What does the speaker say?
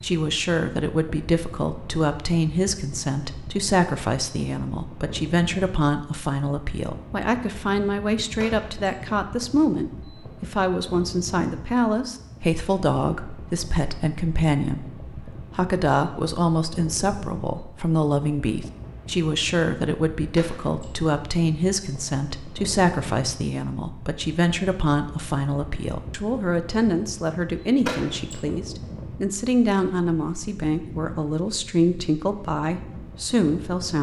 She was sure that it would be difficult to obtain his consent to sacrifice the animal, but she ventured upon a final appeal. Why, I could find my way straight up to that cot this moment, if I was once inside the palace. Faithful dog, his pet and companion, Hakadah was almost inseparable from the loving beast. She was sure that it would be difficult to obtain his consent to sacrifice the animal, but she ventured upon a final appeal. Her attendants let her do anything she pleased, and sitting down on a mossy bank where a little stream tinkled by, soon fell sound